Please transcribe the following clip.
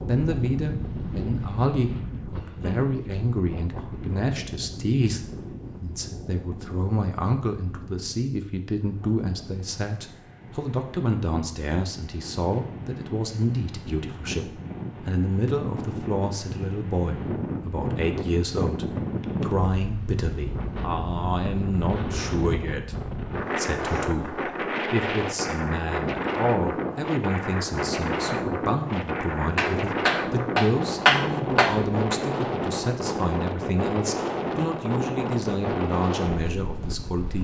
Then the leader, Ben Ali, got very angry and gnashed his teeth and said they would throw my uncle into the sea if he didn't do as they said. So the doctor went downstairs and he saw that it was indeed a beautiful ship. And in the middle of the floor sat a little boy, about 8 years old, crying bitterly. "I'm not sure yet," said Tutu. "If it's a man at all, everyone thinks himself so abundantly provided with it that those who are the most difficult to satisfy in everything else do not usually desire a larger measure of this quality